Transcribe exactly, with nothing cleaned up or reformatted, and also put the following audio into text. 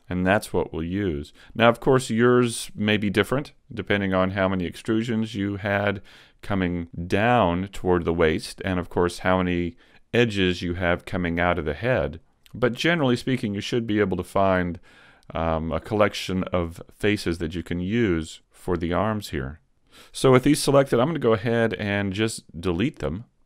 And that's what we'll use. Now, of course, yours may be different depending on how many extrusions you had coming down toward the waist, and of course how many edges you have coming out of the head. But generally speaking, you should be able to find um, a collection of faces that you can use for the arms here. So with these selected, I'm going to go ahead and just delete them.